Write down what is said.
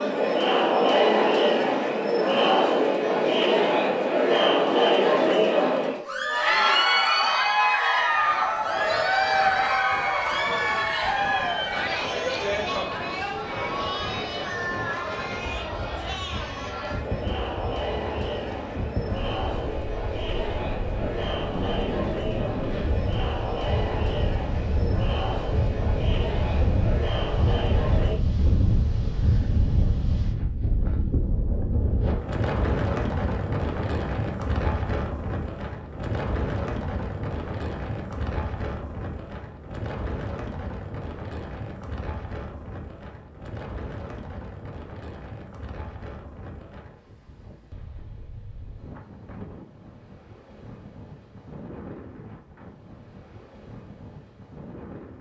(no speech)